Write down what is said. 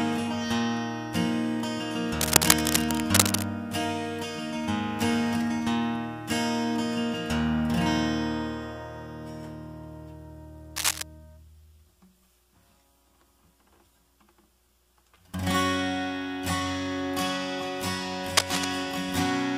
(no speech)